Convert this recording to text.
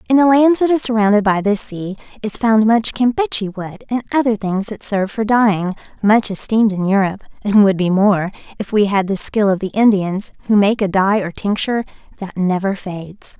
In the lands that are surrounded by this sea is found much Campeche wood and other things that serve for dyeing, much esteemed in Europe, and would be more if we had the skill of the Indians, who make a dye or tincture that never fades.